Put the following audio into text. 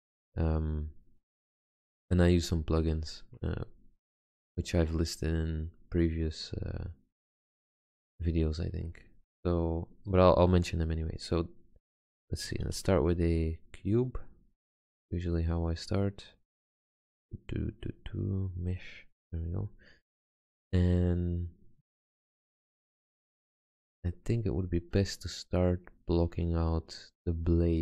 and I use some plugins which I've listed in previous videos, I think. So, but I'll mention them anyway. So let's see. Let's start with a cube. Usually how I start. Mesh. There we go. And I think it would be best to start blocking out the blade.